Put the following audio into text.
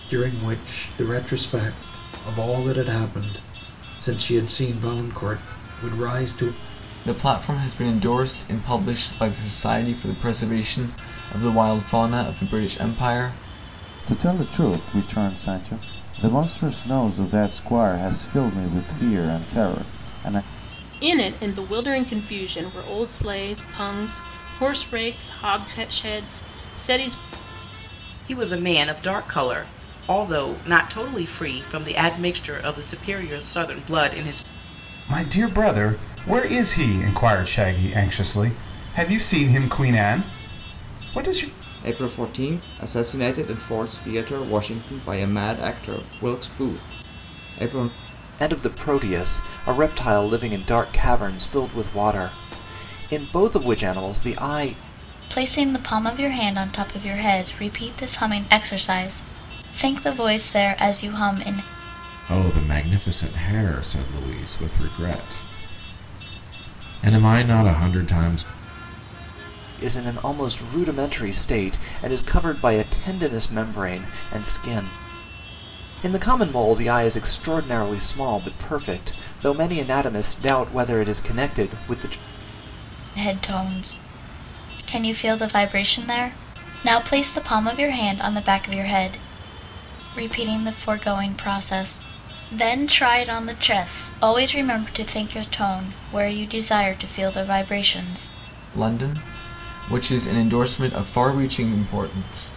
during which the retrospect of all that had happened since she had seen Valancourt would rise to. The platform has been endorsed and published by the Society for the Preservation of the Wild Fauna of the British Empire. To tell the truth, returned Sancho, the monstrous nose of that squire has filled me with fear and terror, and In it, in bewildering confusion, were old sleighs, pungs, horse rakes, hogsheads, settees. He was a man of dark color, although not totally free from the admixture of the superior southern blood in his. My dear brother, where is he? Inquired Shaggy anxiously. Have you seen him, Queen Anne? What does your... April 14th, assassinated at Ford's Theatre, Washington, by a mad actor, Wilkes Booth. April... And of the Proteus, a reptile living in dark caverns filled with water, in both of which animals the eye... Placing the palm of your hand on top of your head, repeat this humming exercise. Think the voice there as you hum in... Oh, the magnificent hair, said Louise, with regret. And am I not 100 times... is in an almost rudimentary state, and is covered by a tendinous membrane and skin. In the common mole the eye is extraordinarily small but perfect, though many anatomists doubt whether it is connected with the head tones. Can you feel the vibration there? Now place the palm of your hand on the back of your head, repeating the foregoing process. Then try it on the chest. Always remember to think your tone where you desire to feel the vibrations. London, which is an endorsement of far-reaching importance.